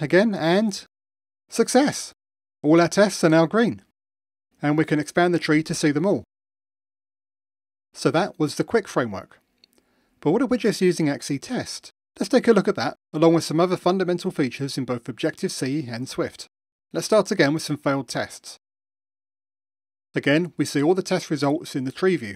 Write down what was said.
again, and success! All our tests are now green, and we can expand the tree to see them all. So that was the quick framework. But what if we're just using XCTest? Let's take a look at that, along with some other fundamental features in both Objective-C and Swift. Let's start again with some failed tests. Again, we see all the test results in the tree view.